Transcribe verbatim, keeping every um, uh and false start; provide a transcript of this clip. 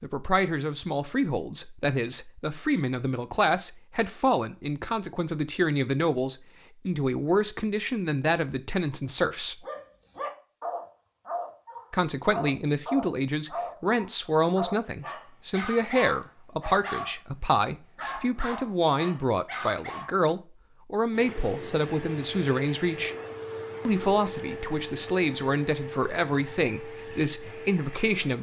The proprietors of small freeholds, that is, the freemen of the middle class, had fallen, in consequence of the tyranny of the nobles, into a worse condition than that of the tenants and serfs. Consequently, in the feudal ages, rents were almost nothing; simply a hare, a partridge, a pie, a few pints of wine brought by a little girl, or a maypole set up within the suzerain's reach. The philosophy to which the slaves were indebted for everything, this invocation of